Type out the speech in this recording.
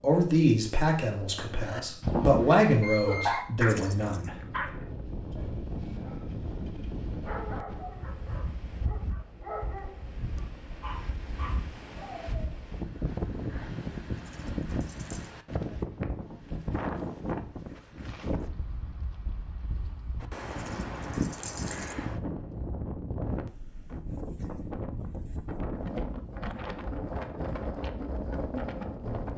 Over these pack animals could pass, but wagon roads there were none.